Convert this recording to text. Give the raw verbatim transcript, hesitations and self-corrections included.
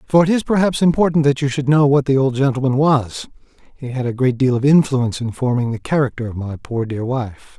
For it is perhaps important that you should know what the old gentleman was. He had a great deal of influence in forming the character of my poor dear wife.